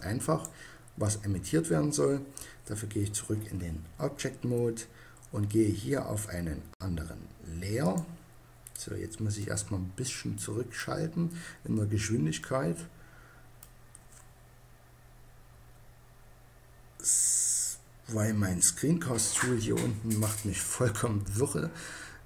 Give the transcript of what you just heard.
einfach, was emittiert werden soll. Dafür gehe ich zurück in den Object Mode und gehe hier auf einen anderen Layer. So, jetzt muss ich erstmal ein bisschen zurückschalten in der Geschwindigkeit. Weil mein Screencast-Tool hier unten macht mich vollkommen wirre.